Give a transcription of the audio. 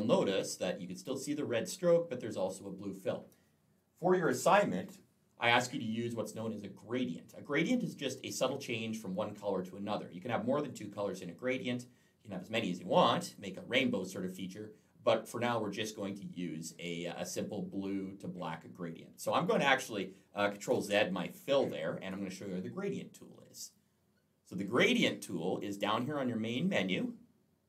Notice that you can still see the red stroke, but there's also a blue film. For your assignment, I ask you to use what's known as a gradient. A gradient is just a subtle change from one color to another. You can have more than 2 colors in a gradient. You can have as many as you want, make a rainbow sort of feature, but for now we're just going to use a simple blue to black gradient. So I'm going to actually Control Z my fill there, and I'm going to show you where the gradient tool is. So the gradient tool is down here on your main menu.